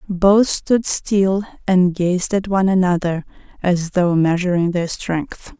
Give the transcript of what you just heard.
Both stood still and gazed at one another, as though measuring their strength.